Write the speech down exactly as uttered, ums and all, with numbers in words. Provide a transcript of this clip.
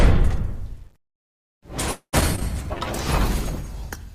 (no speech)